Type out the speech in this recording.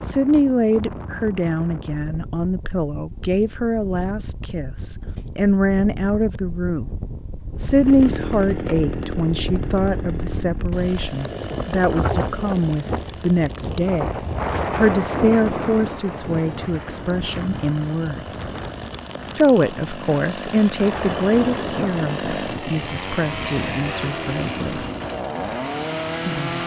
Sydney laid her down again on the pillow, gave her a last kiss, and ran out of the room. Sydney's heart ached when she thought of the separation that was to come with the next day. Her despair forced its way to expression in words. "Throw it, of course, and take the greatest care of it," Mrs. Presty answered bravely.